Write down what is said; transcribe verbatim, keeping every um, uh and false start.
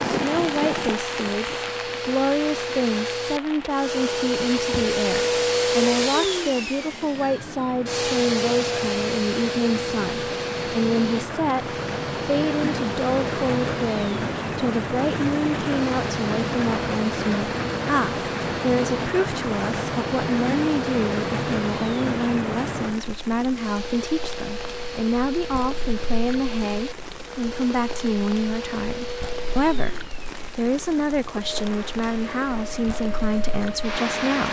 Snow White they stood, glorious things seven thousand feet into the air; and I watched their beautiful white sides turn rose colour in the evening sun, and when he set, fade into dull cold grey, till the bright moon came out to light them up once more. Ah! there is a proof to us of what men may do if they will only learn the lessons which Madam How can teach them. And now be off and play in the hay, and come back to me when you are tired. However, there is another question which Madam How seems inclined to answer just now.